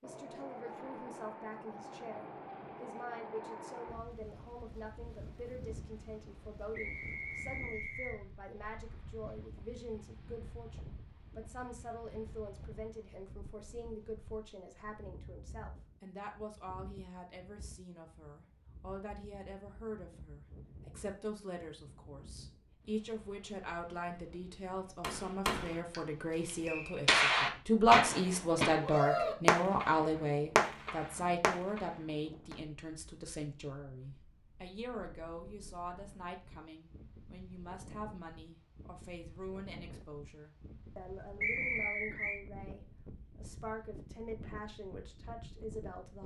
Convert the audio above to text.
Mr. Tulliver threw himself back in his chair. His mind, which had so long been the home of nothing but bitter discontent and foreboding, suddenly filled by the magic of joy with visions of good fortune, but some subtle influence prevented him from foreseeing the good fortune as happening to himself. And that was all he had ever seen of her, all that he had ever heard of her, except those letters, of course, each of which had outlined the details of some affair for the Grey Seal to execute. 2 blocks east was that dark, narrow alleyway, that side door that made the entrance to the sanctuary. A year ago you saw this night coming, when you must have money, or face ruin and exposure. Then a little melancholy ray, a spark of timid passion which touched Isabel to the